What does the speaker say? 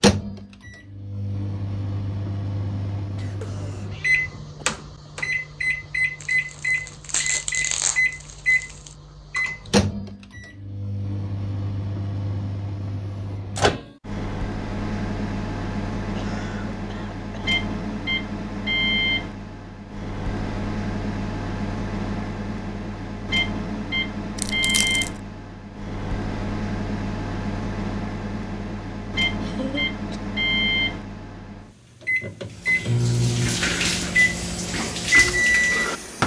(no speech)